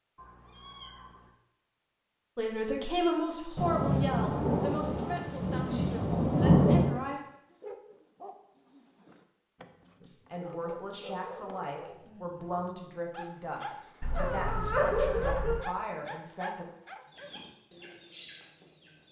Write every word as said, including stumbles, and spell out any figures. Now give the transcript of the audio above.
Later, there came a most horrible yell, the most dreadful sound, Mister Holmes, that ever I... And worthless shacks alike were blown to drifting dust, but that destruction left the fire and set the...